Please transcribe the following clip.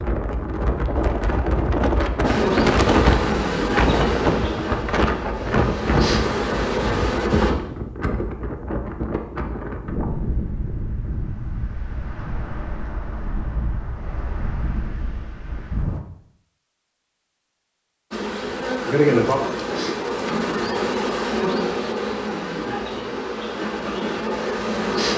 I'm gonna get in the car.